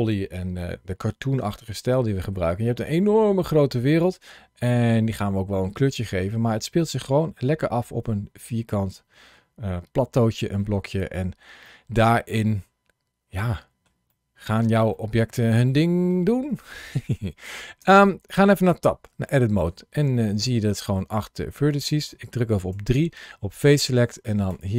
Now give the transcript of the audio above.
en de cartoonachtige stijl die we gebruiken. Je hebt een enorme grote wereld en die gaan we ook wel een kleurtje geven. Maar het speelt zich gewoon lekker af op een vierkant plateautje, een blokje. En daarin gaan jouw objecten hun ding doen. Gaan even naar tab, naar edit mode. En zie je dat het gewoon 8 vertices. Ik druk even op 3, op face select en dan hier